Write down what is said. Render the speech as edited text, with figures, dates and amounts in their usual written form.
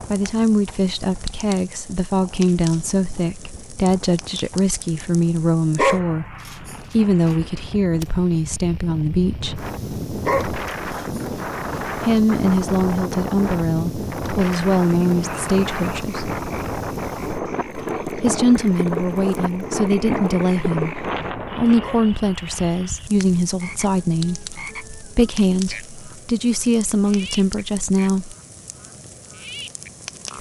By the time we'd fished out the kegs, the fog came down so thick, Dad judged it risky for me to row him ashore, even though we could hear the ponies stamping on the beach. Him and his long-hilted umbrella was as well known as the stagecoaches. His gentlemen were waiting, so they didn't delay him. Only Cornplanter says, using his old side name, "Big Hand, did you see us among the timber just now?"